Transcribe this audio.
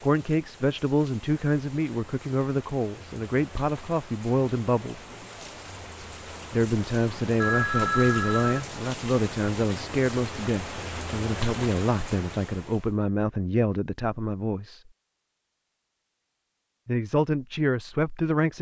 Corn cakes, vegetables, and 2 kinds of meat were cooking over the coals, and a great pot of coffee boiled and bubbled. There had been times today when I felt brave as a lion, and lots of other times I was scared most to death. It would have helped me a lot then if I could have opened my mouth and yelled at the top of my voice. The exultant cheer swept through the ranks